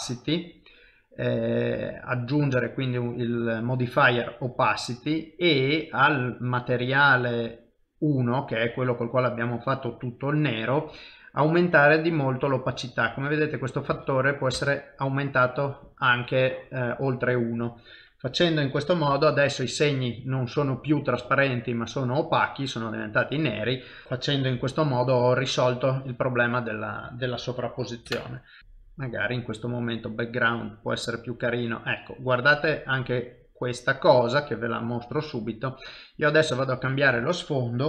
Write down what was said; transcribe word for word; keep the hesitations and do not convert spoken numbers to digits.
opacity, eh, aggiungere quindi il modifier opacity, e al materiale uno, che è quello col quale abbiamo fatto tutto il nero, aumentare di molto l'opacità. Come vedete questo fattore può essere aumentato anche eh, oltre uno. Facendo in questo modo adesso i segni non sono più trasparenti ma sono opachi, sono diventati neri. Facendo in questo modo ho risolto il problema della, della sovrapposizione. Magari in questo momento background può essere più carino. Ecco, guardate anche questa cosa che ve la mostro subito. Io adesso vado a cambiare lo sfondo